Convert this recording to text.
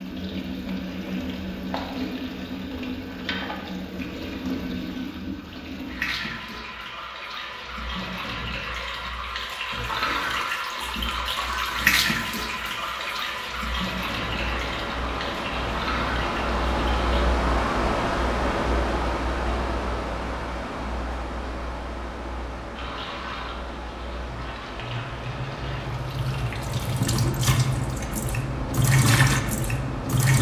(no speech)